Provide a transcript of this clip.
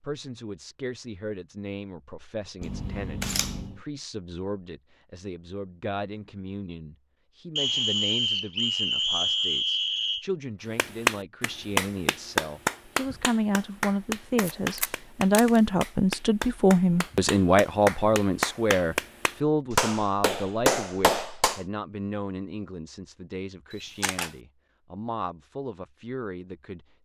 Persons who had scarcely heard its name were professing its tenets. Priests absorbed it as they absorbed God in communion. He mentioned the names of the recent apostates. Children drank it in like Christianity itself. He was coming out of one of the theatres, and I went up and stood before him. It was in Whitehall Parliament Square, filled with a mob the like of which had not been known in England since the days of Christianity. A mob full of a fury that could